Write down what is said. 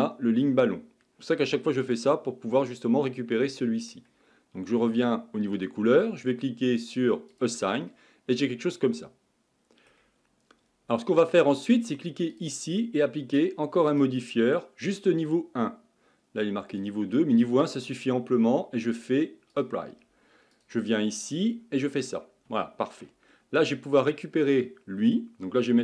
le link ballon. C'est pour ça qu'à chaque fois je fais ça pour pouvoir justement récupérer celui-ci. Donc je reviens au niveau des couleurs, je vais cliquer sur Assign et j'ai quelque chose comme ça. Alors ce qu'on va faire ensuite, c'est cliquer ici et appliquer encore un modifieur, juste niveau 1. Là il est marqué niveau 2, mais niveau 1 ça suffit amplement et je fais Apply. Je viens ici et je fais ça. Voilà, parfait. Là je vais pouvoir récupérer lui, donc là je vais mettre